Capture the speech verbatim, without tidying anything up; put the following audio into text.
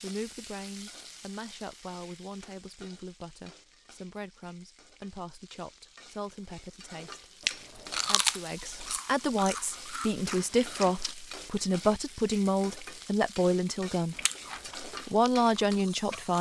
remove the grains and mash up well with one tablespoonful of butter, some breadcrumbs and parsley chopped, salt and pepper to taste. Add two eggs. Add the whites, beaten to a stiff froth, put in a buttered pudding mould and let boil until done. One large onion chopped fine